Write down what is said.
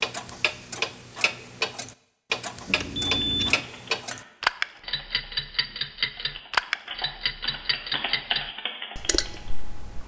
(no speech)